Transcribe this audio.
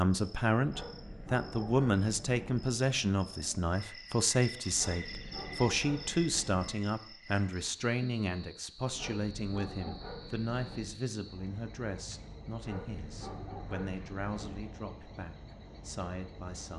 becomes apparent that the woman has taken possession of this knife for safety's sake, for she too starting up and restraining and expostulating with him, the knife is visible in her dress, not in his, when they drowsily drop back, side by side.